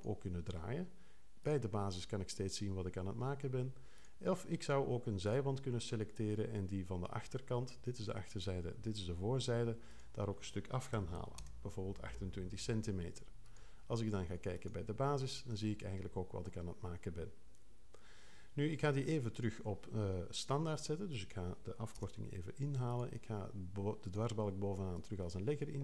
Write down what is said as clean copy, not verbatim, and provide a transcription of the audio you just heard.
ook kunnen draaien. Bij de basis kan ik steeds zien wat ik aan het maken ben. Of ik zou ook een zijwand kunnen selecteren en die van de achterkant, dit is de achterzijde, dit is de voorzijde, daar ook een stuk af gaan halen. Bijvoorbeeld 28 centimeter. Als ik dan ga kijken bij de basis, dan zie ik eigenlijk ook wat ik aan het maken ben. Nu, ik ga die even terug op standaard zetten, dus ik ga de afkorting even inhalen. Ik ga de dwarsbalk bovenaan terug als een legger in.